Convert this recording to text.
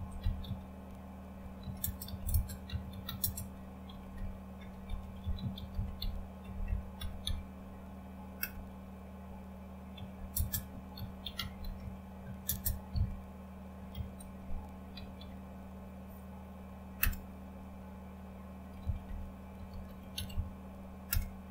(no speech)